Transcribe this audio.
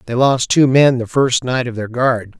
They lost 2 men the first night of their guard.